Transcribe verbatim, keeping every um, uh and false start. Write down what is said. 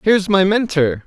Here's my mentor.